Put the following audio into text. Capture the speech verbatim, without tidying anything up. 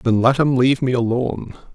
then let him leave me alone.